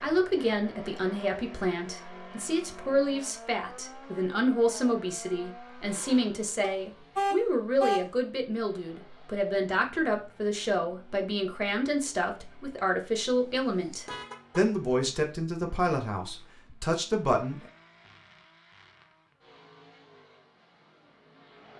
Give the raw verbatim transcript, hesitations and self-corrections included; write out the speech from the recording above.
I look again at the unhappy plant and see its poor leaves fat with an unwholesome obesity and seeming to say, we were really a good bit mildewed, but have been doctored up for the show by being crammed and stuffed with artificial aliment. Then the boy stepped into the pilot house, touched a button,